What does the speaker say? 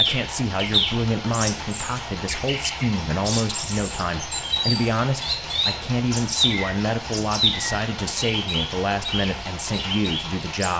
I can't see how your brilliant mind concocted this whole scheme in almost no time. And to be honest, I can't even see why Medical Lobby decided to save me at the last minute and sent you to do the job.